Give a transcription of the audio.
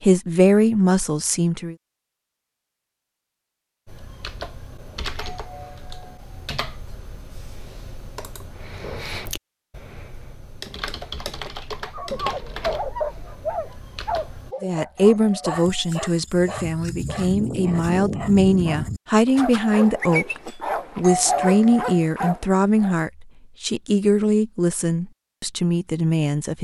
His very muscles seemed to that Abram's devotion to his bird family became a mild mania. Hiding behind the oak, with straining ear and throbbing heart, she eagerly listened to meet the demands of